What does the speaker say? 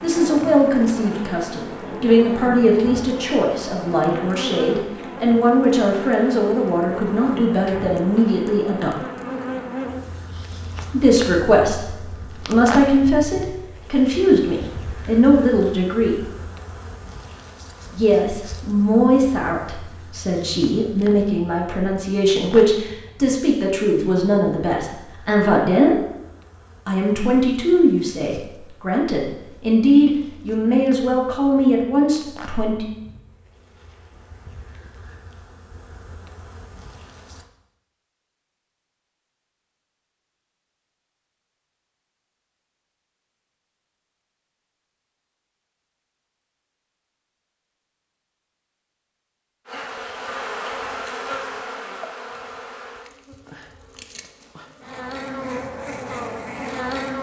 This is a well-conceived custom, giving the party at least a choice of light or shade, and one which our friends over the water could not do better than immediately adopt. This request, must I confess it, confused me in no little degree. "Yes, muy sart," said she, mimicking my pronunciation, which, to speak the truth, was none of the best. "And what then?" "I am 22, you say. Granted. Indeed, you may as well call me at once 20.